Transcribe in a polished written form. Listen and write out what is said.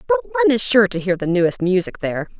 One is sure to hear the newest music there.